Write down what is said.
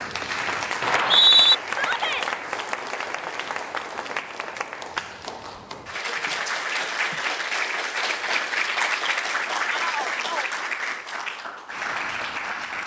(no speech)